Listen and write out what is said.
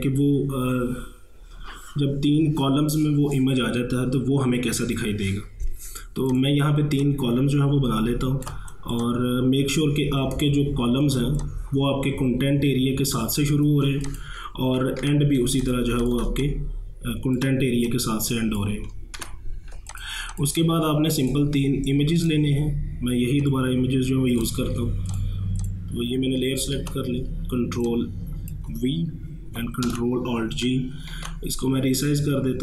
कि वो जब 3 कॉलम्स में वो इमेज आ जाता है तो वो हमें कैसा दिखाई देगा। तो मैं यहाँ पे 3 कॉलम्स जो है वो बना लेता हूँ और मेक श्योर कि आपके जो कॉलम्स हैं वो आपके कंटेंट एरिया के साथ से शुरू हो रहे हैं और एंड भी उसी तरह जो है वो आपके कंटेंट एरिया के साथ से एंड हो रहे हैं। उसके बाद आपने सिंपल 3 इमेजेस लेने हैं। मैं यही दोबारा इमेजेस जो है यूज़ करता हूँ। तो ये मैंने लेयर सेलेक्ट कर ली, Ctrl V and Ctrl Alt G, इसको मैं रिसाइज कर देता हूँ।